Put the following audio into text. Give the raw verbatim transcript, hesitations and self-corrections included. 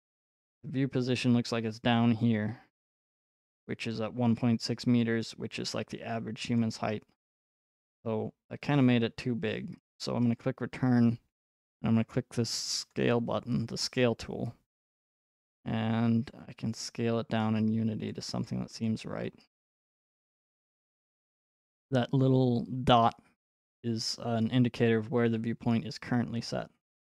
The view position looks like it's down here, which is at one point six meters, which is like the average human's height. So I kind of made it too big. So I'm going to click return, and I'm going to click this scale button, the scale tool. And I can scale it down in Unity to something that seems right. That little dot is an indicator of where the viewpoint is currently set.